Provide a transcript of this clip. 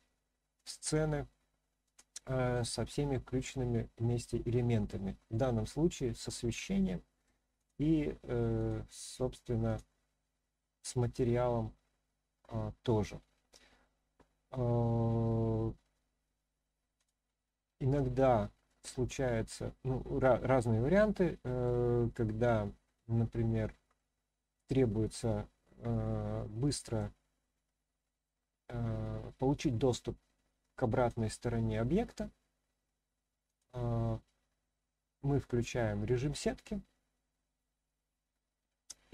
сцены со всеми включенными вместе элементами. В данном случае с освещением и, собственно, с материалом тоже. Иногда случаются разные варианты, когда, например, требуется быстро получить доступ к обратной стороне объекта. Мы включаем режим сетки